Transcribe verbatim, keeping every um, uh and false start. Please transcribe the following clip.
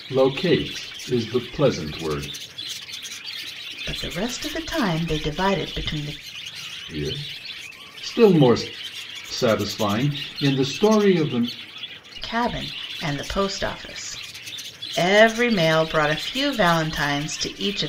Locate is the pleasant word. But the rest of the time they divided between the... Yes. Still more satisfying in the story of the... cabin and the post office. Every mail brought a few valentines to each of